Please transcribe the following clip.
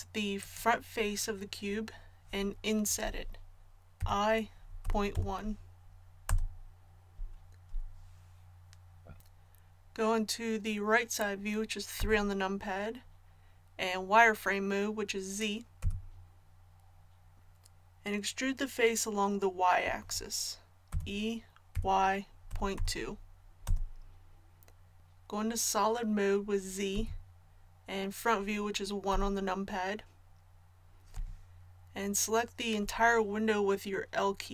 the front face of the cube and inset it. I.1. Go into the right side view, which is 3 on the numpad, and wireframe move, which is Z, and extrude the face along the Y-axis, EY.2. Go into solid mode with Z, and front view, which is 1 on the numpad, and select the entire window with your L key.